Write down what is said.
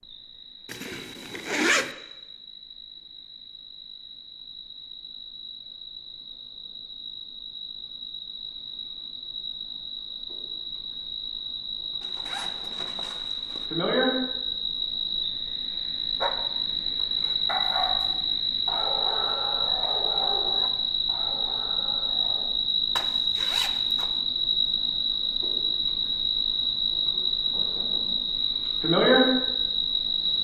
Familiar? Familiar?